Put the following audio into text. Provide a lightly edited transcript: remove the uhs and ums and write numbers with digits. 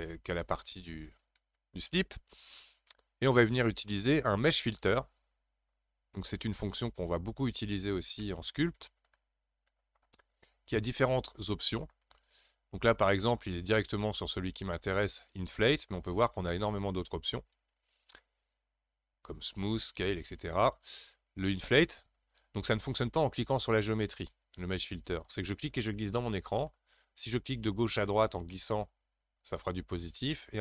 qu'à la partie du slip. Et on va venir utiliser un mesh filter. Donc c'est une fonction qu'on va beaucoup utiliser aussi en Sculpt, qui a différentes options. Donc là, par exemple, il est directement sur celui qui m'intéresse, Inflate, mais on peut voir qu'on a énormément d'autres options, comme Smooth, Scale, etc. Le Inflate, donc ça ne fonctionne pas en cliquant sur la géométrie, le Mesh Filter. C'est que je clique et je glisse dans mon écran. Si je clique de gauche à droite en glissant, ça fera du positif. Et